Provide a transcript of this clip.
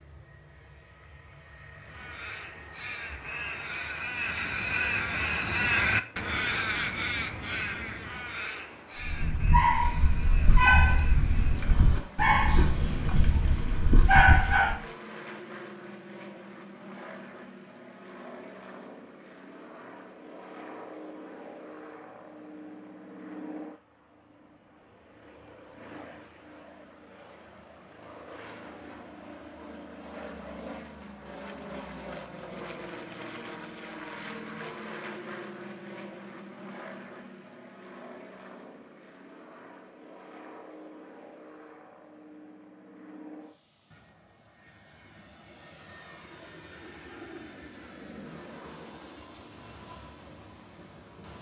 (no speech)